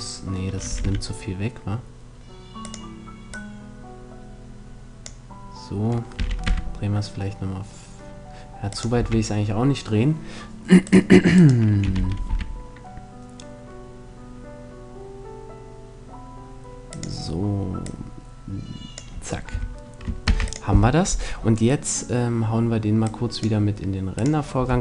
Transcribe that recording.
Nee, das nimmt zu viel weg, wa? So. Drehen wir es vielleicht nochmal. Ja, zu weit will ich es eigentlich auch nicht drehen. So. Zack. Haben wir das. Und jetzt hauen wir den mal kurz wieder mit in den Rendervorgang.